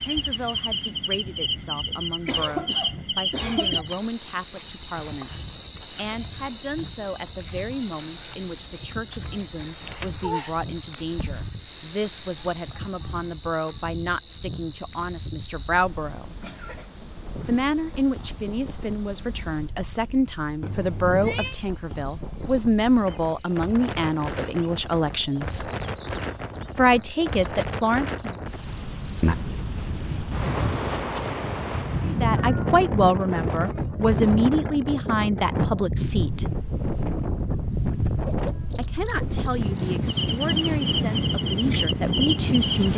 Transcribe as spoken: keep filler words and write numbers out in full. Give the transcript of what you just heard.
Tankerville had degraded itself among boroughs by sending a Roman Catholic to Parliament, and had done so at the very moment in which the Church of England was being brought into danger. This was what had come upon the borough by not sticking to honest Mister Browborough. The manner in which Phineas Finn was returned a second time for the borough of Tankerville was memorable among the annals of English elections. For I take it that Florence... that I quite well remember was immediately behind that public seat. I cannot tell you the extraordinary sense of leisure that we two seemed